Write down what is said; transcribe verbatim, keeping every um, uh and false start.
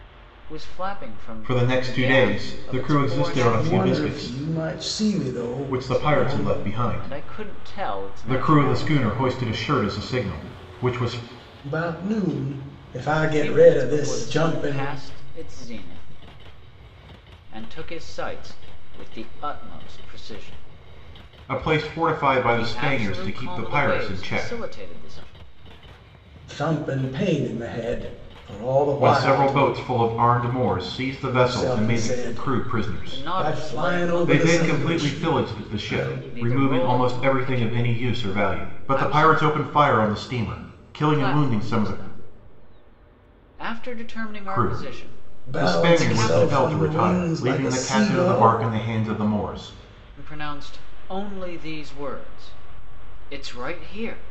was flapping from For the next two days, the crew existed on a few biscuits, you might see me, though, which the pirates had left behind. And I couldn't tell its the crew of the schooner hoisted a shirt as a signal, which was about noon. If I get rid of this jumping past its zenith, and took his sights with the utmost precision. A place fortified by the, the Spaniards to keep the pirates in check. Thumping pain in the head. All the while several boats full of armed Moors seized the vessel and made the crew prisoners. They then completely pillaged the ship, removing almost everything of any use or value. But the pirates opened fire on the steamer, killing and wounding some of the After determining our crew. position, the Spaniards were compelled to retire, leaving the captain of the bark in the hands of the Moors. We pronounced only these words. It's right here.